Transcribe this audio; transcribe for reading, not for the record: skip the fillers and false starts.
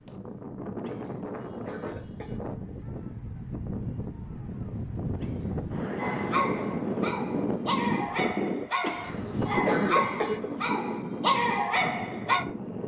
(no speech)